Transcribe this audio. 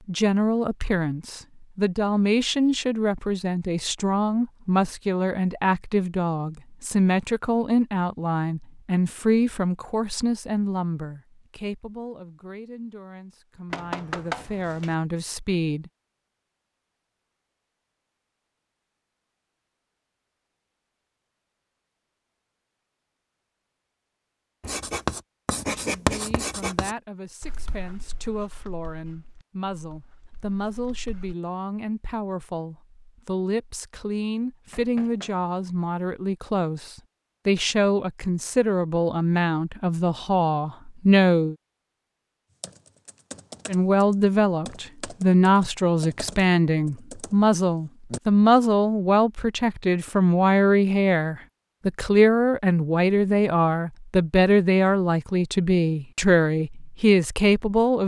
General appearance. The Dalmatian should represent a strong, muscular, and active dog, symmetrical in outline and free from coarseness and lumber, capable of great endurance combined with a fair amount of speed. Should be from that of a sixpence to a florin. Muzzle. The muzzle should be long and powerful, the lips clean, fitting the jaws moderately close. They show a considerable amount of the haw, nose, and well developed, the nostrils expanding. Muzzle. The muzzle well protected from wiry hair. The clearer and whiter they are, the better they are likely to be. He is capable of